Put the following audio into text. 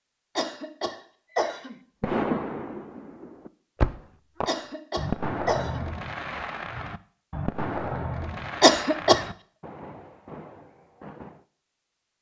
(no speech)